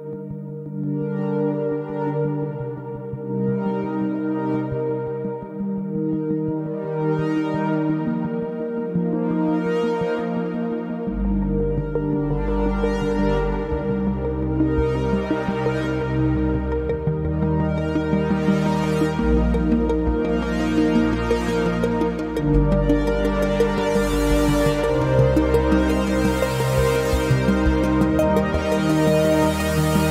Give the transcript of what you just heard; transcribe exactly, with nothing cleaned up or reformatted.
(no speech)